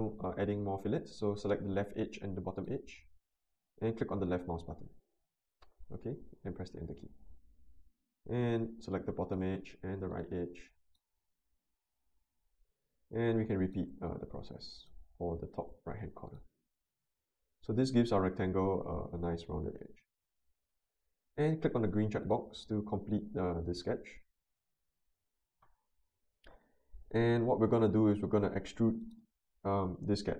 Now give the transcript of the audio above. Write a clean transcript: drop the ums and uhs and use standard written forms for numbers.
adding more fillets. So select the left edge and the bottom edge, and click on the left mouse button. Okay, and press the enter key. And select the bottom edge and the right edge. And we can repeat the process for the top right hand corner. So this gives our rectangle a nice rounded edge. And click on the green checkbox to complete the sketch. And what we're going to do is we're going to extrude this sketch.